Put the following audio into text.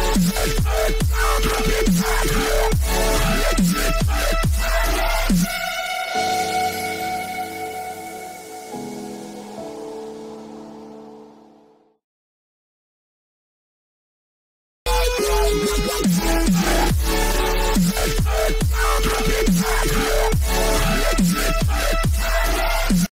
(no speech)